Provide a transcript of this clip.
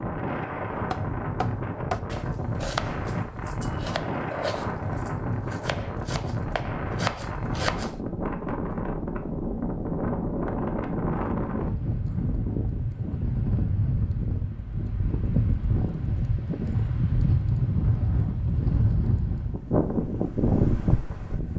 (no speech)